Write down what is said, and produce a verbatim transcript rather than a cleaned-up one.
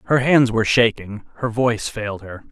Her hands were shaking, her voice failed her.